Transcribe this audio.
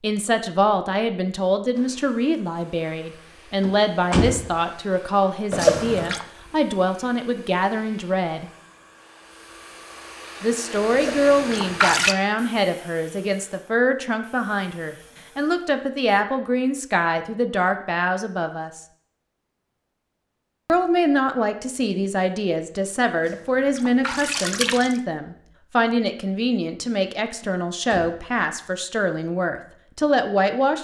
In such vault, I had been told, did Mr. Reed lie buried, and led by this thought to recall his idea, I dwelt on it with gathering dread. The Story Girl leaned that brown head of hers against the fir trunk behind her, and looked up at the apple-green sky through the dark boughs above us. The world may not like to see these ideas dissevered, for it has been accustomed to blend them, finding it convenient to make external show pass for sterling worth, to let whitewashed